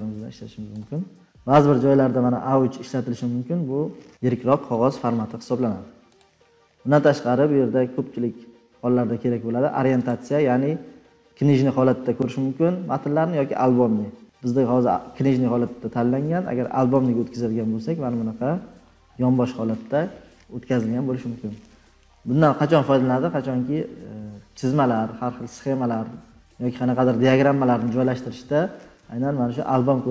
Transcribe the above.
ishlashimiz mumkin. Ba'zi bir joylarda mana A3 ishlatilishi mumkin. Bu yirikroq qog'oz formati hisoblanadi. Bundan tashqari bu yerda ko'pchilik hollarda kerak bo'ladi orientatsiya, ya'ni knijniy holatda ko'rish mumkin matnlarni yoki albomni. Bizda hozir knijniy holatda tanlangan, agar albomga o'tkazilgan bo'lsak, mana bunaqa yonbosh holatda o'tkazilgan bo'lishi mumkin. Bundan qachon foydalanadi? Qachonki chizmalar, har xil sxemalar yoki qanaqadir diagrammalarni joylashtirishda aynan mana shu albom